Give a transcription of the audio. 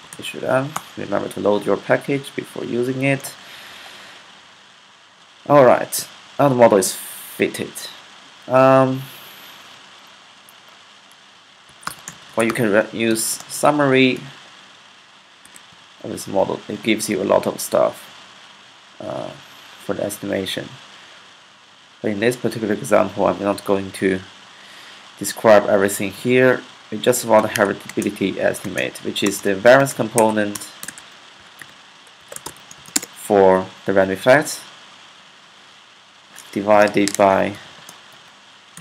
You should have. Remember to load your package before using it. Alright, now the model is fitted. Well, you can use summary of this model. It gives you a lot of stuff for the estimation. But in this particular example, I'm not going to describe everything here. We just want a heritability estimate, which is the variance component for the random effects divided by